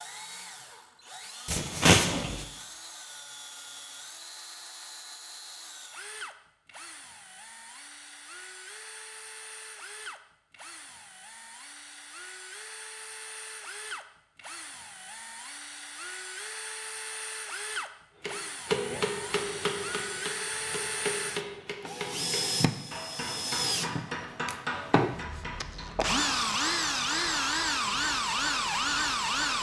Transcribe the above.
(no speech)